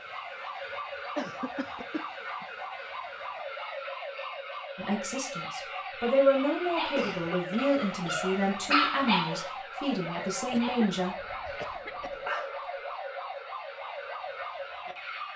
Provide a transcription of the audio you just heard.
existence, but they were no more capable of real intimacy than two animals feeding at the same manger.